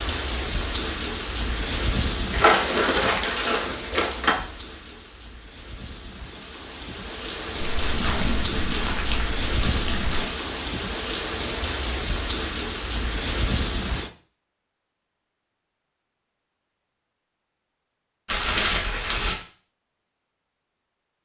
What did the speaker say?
(no speech)